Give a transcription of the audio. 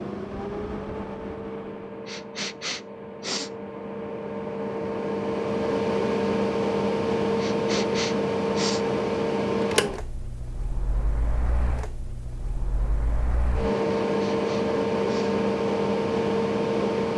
(no speech)